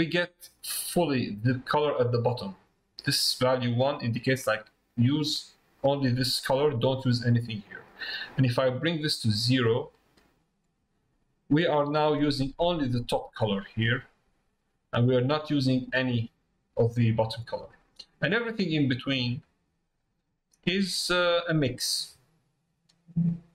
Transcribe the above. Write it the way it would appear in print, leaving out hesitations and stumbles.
we get fully the color at the bottom. This value 1 indicates like use only this color, don't use anything here. And if I bring this to 0, we are now using only the top color here, and we are not using any of the bottom color. And everything in between is a mix.